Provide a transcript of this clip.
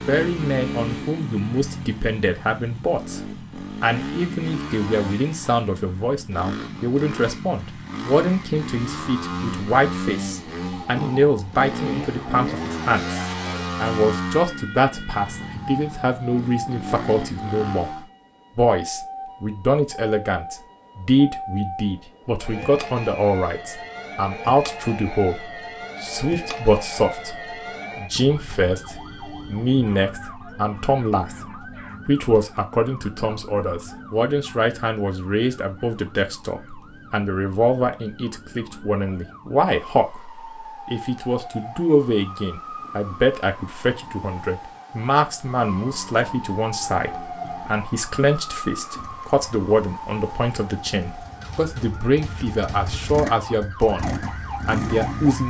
very men on whom you most depended have been bought. And even if they were within sound of your voice now, they wouldn't respond. Warden came to his feet with white face and nails biting into the palms of his hands, and was just to that pass he didn't have no reasoning faculties no more. Boys, we done it elegant. Did, but we got under all right. I'm out through the hole. Swift but soft. Jim first, me next, and Tom last, which was according to Tom's orders. Warden's right hand was raised above the desktop, and the revolver in it clicked warningly. Why, Hawk? If it was to do over again, I bet I could fetch 200. Mark's man moved slightly to one side, and his clenched fist caught the warden on the point of the chin. But the brave thief are as sure as you're born, and they're oozing